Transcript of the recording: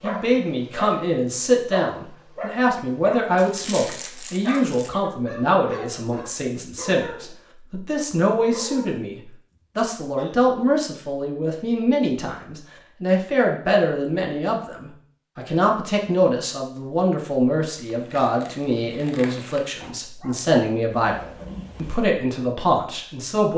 He bade me come in and sit down, and asked me whether I would smoke, a usual compliment nowadays amongst saints and sinners. But this no way suited me. Thus the Lord dealt mercifully with me many times, and I fared better than many of them. I cannot but take notice of the wonderful mercy of God to me in those afflictions, in sending me a Bible, and put it into the paunch, and so